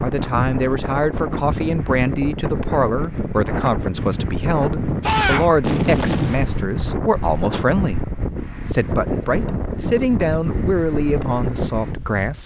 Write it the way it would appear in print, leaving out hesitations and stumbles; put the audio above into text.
By the time they retired for coffee and brandy to the parlor where the conference was to be held, the Lord's ex-masters were almost friendly, said Button-Bright, sitting down wearily upon the soft grass.